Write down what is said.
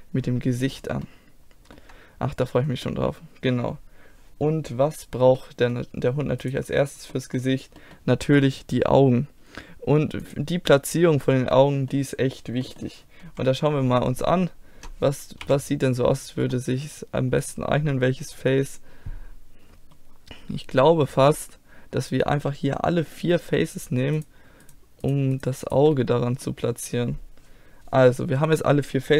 mit dem Gesicht an. Ach, da freue ich mich schon drauf. Genau. Und was braucht der Hund natürlich als erstes fürs Gesicht? Natürlich die Augen. Und die Platzierung von den Augen, die ist echt wichtig. Und da schauen wir mal uns an, was sieht denn so aus, würde sich am besten eignen, welches Face. Ich glaube fast, dass wir einfach hier alle 4 Faces nehmen, um das Auge daran zu platzieren. Also, wir haben jetzt alle 4 Faces.